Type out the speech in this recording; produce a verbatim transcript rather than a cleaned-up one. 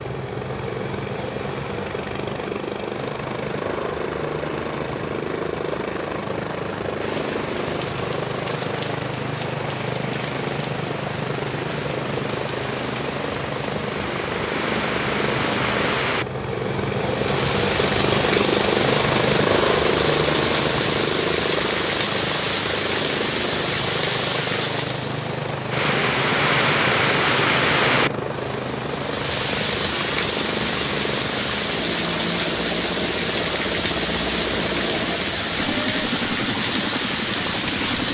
(no speech)